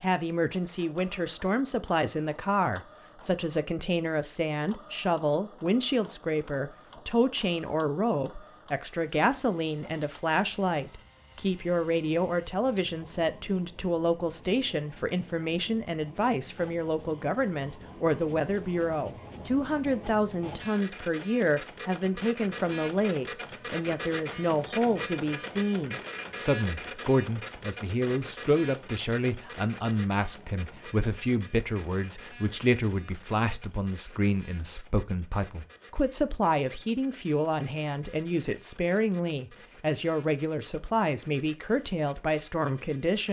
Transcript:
Have emergency winter storm supplies in the car, such as a container of sand, shovel, windshield scraper, tow chain or rope, extra gasoline, and a flashlight. Keep your radio or television set tuned to a local station for information and advice from your local government or the Weather Bureau. 200,000 tons per year have been taken from the lake, and yet there is no hole to be seen. Suddenly, Gordon, as the hero, strode up to Shirley and unmasked him with a few bitter words which later would be flashed upon the screen in a spoken title. Quit supply of heating fuel on hand and use it sparingly, as your regular supplies may be curtailed by storm conditions.